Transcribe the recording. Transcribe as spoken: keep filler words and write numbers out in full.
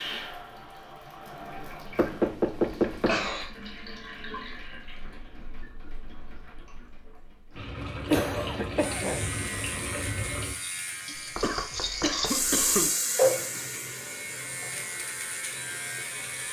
(no speech)